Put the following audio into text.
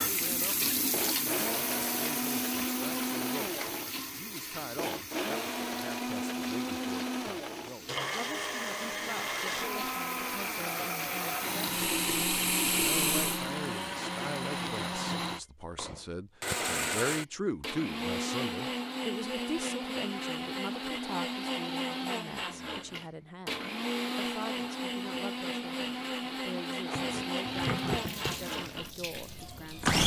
Tied on. Parson said. Very true, too, last Sunday. It was with this sort of energy that Mother Plutarch was reading out her maps, which she had in hand. Her fathers, who did not love their children, there exists a small brown house judging a door his grandson.